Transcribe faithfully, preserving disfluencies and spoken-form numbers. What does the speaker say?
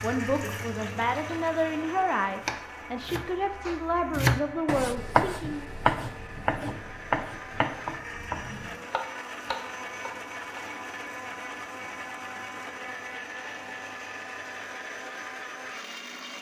One book was as bad as another in her eyes, and she could have seen the libraries of the world sinking.